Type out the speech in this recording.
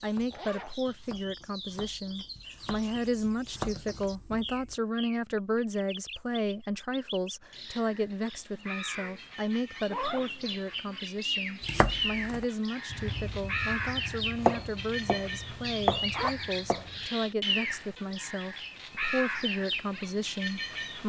I make but a poor figure at composition. My head is much too fickle. My thoughts are running after birds' eggs, play, and trifles, till I get vexed with myself. I make but a poor figure at composition. My head is much too fickle. My thoughts are running after birds' eggs, play, and trifles, till I get vexed with myself. A poor figure at composition.